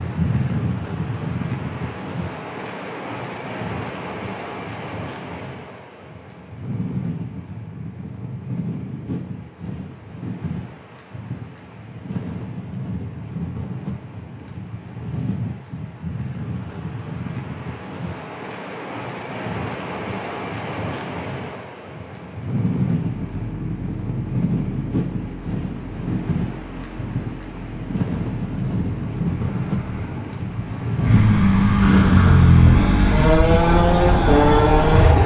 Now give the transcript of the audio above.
(no speech)